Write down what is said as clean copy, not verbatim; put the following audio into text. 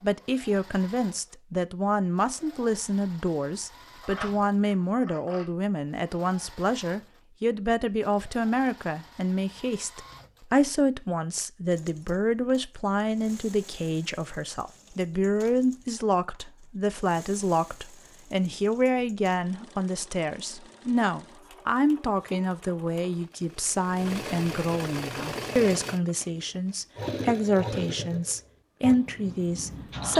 But if you're convinced that one mustn't listen at doors, but one may murder old women at one's pleasure, you'd better be off to America and make haste. I saw at once that the bird was flying into the cage of herself. The bureau is locked, the flat is locked, and here we are again on the stairs. No, I'm talking of the way you keep sighing and growing now. Serious conversations, exhortations, entreaties,